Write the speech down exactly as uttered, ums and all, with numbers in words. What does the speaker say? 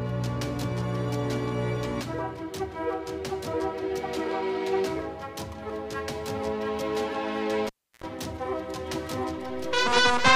(no speech)